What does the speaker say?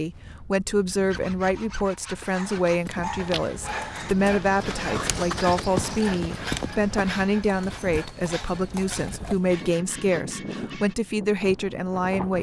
went to observe and write reports to friends away in country villas. The men of appetites, like Dolfo Spini, bent on hunting down the freight as a public nuisance who made game scarce, went to feed their hatred and lie in wait